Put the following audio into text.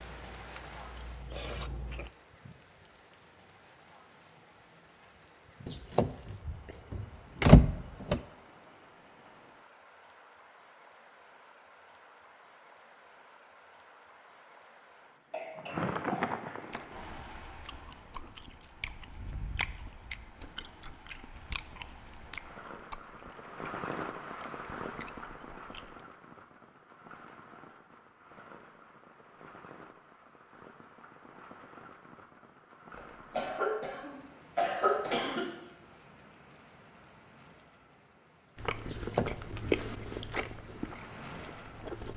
(no speech)